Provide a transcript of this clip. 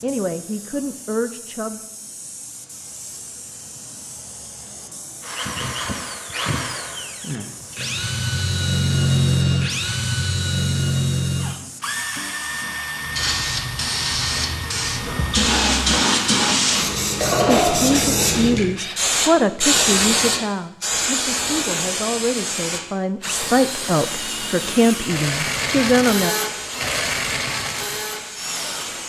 Anyway, he couldn't urge Chub. Beauty. What a picture you could have. Mr. Siegel has already set a fine spike elk for camp eating. You're done on that.